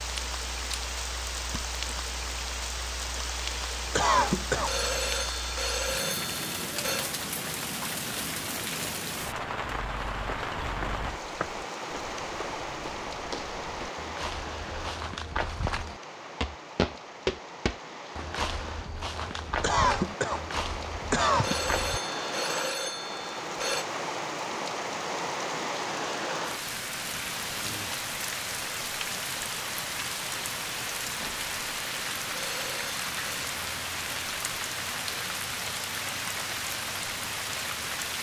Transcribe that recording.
(no speech)